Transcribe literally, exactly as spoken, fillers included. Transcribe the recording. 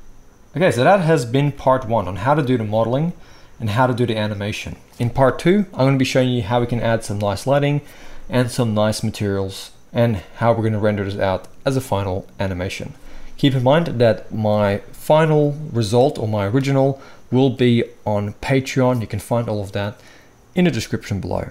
Okay, so that has been part one on how to do the modeling and how to do the animation. In part two, I'm going to be showing you how we can add some nice lighting and some nice materials and how we're going to render this out as a final animation. Keep in mind that my final result or my original will be on Patreon. You can find all of that in the description below.